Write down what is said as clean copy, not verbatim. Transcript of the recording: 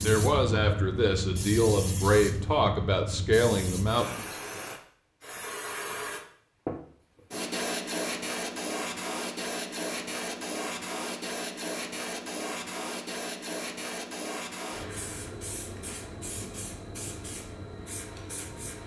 There was, after this, a deal of brave talk about scaling the mountains.